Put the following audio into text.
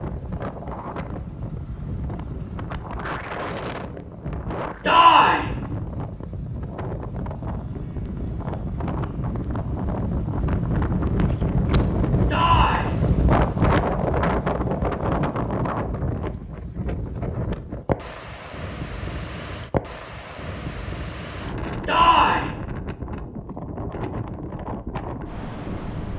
Die! Die! Die!